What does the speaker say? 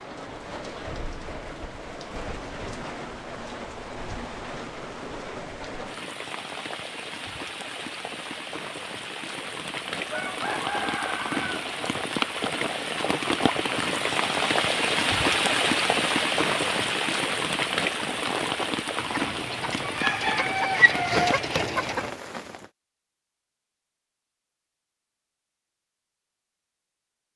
(no speech)